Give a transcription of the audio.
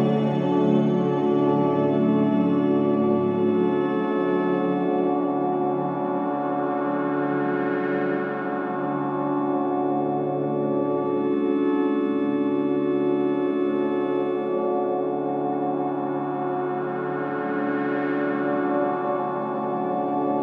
(no speech)